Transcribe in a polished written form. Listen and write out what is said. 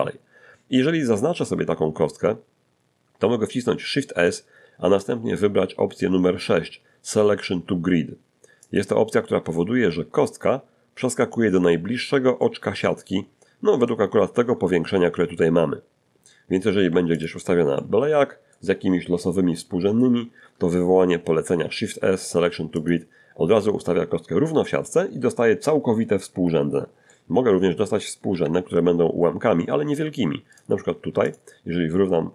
dalej. Jeżeli zaznaczę sobie taką kostkę, to mogę wcisnąć Shift S, a następnie wybrać opcję numer 6, Selection to Grid. Jest to opcja, która powoduje, że kostka przeskakuje do najbliższego oczka siatki, według akurat tego powiększenia, które tutaj mamy. Więc jeżeli będzie gdzieś ustawiona byle jak, z jakimiś losowymi współrzędnymi, to wywołanie polecenia Shift S, Selection to Grid od razu ustawia kostkę równo w siatce i dostaje całkowite współrzędne. Mogę również dostać współrzędne, które będą ułamkami, ale niewielkimi. Na przykład tutaj, jeżeli wyrównam